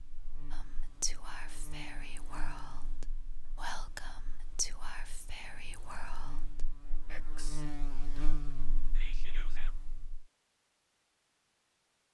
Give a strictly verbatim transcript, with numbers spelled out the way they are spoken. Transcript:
Welcome to our fairy world. Welcome to our fairy world. X.